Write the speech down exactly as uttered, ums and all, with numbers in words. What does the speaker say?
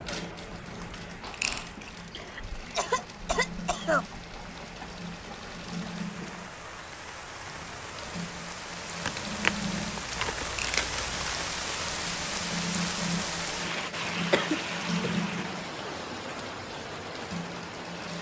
(no speech)